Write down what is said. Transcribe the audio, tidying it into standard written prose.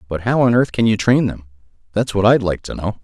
But how on earth can you train them? That's what I'd like to know.